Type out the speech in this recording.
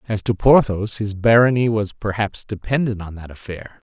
As to Porthos, his barony was perhaps dependent on that affair.